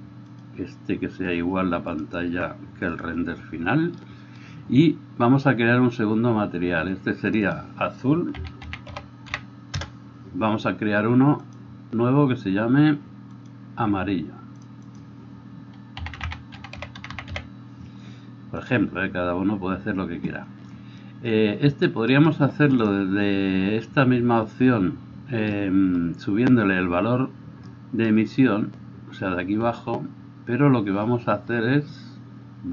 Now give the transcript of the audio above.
que sea igual la pantalla que el render final, y vamos a crear un segundo material. Este sería azul. Vamos a crear uno nuevo que se llame amarillo. Por ejemplo, cada uno puede hacer lo que quiera. Este podríamos hacerlo desde esta misma opción, subiéndole el valor de emisión, o sea, de aquí abajo, pero lo que vamos a hacer es